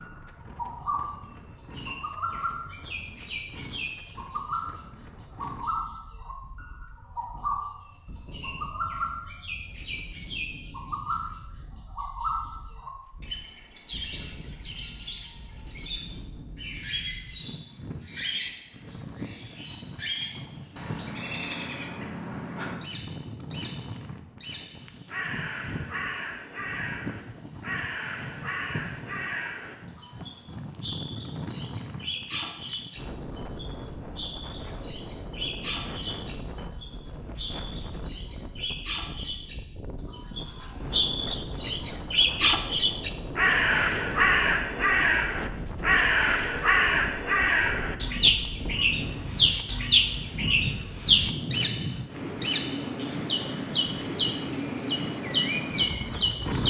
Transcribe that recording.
(no speech)